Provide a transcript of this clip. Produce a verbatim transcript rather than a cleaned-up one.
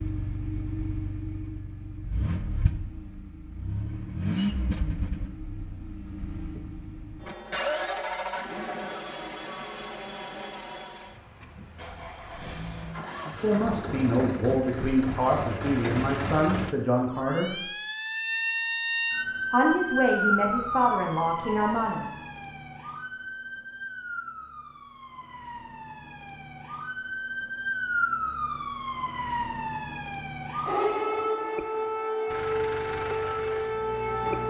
There must be no war between Ophelia and my son, said John Carter. On his way, he met his father-in-law, King Armani.